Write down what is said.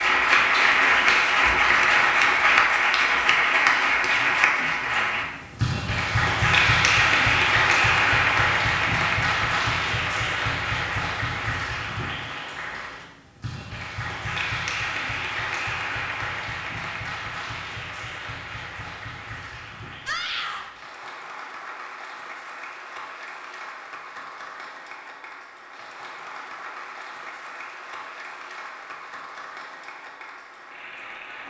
(no speech)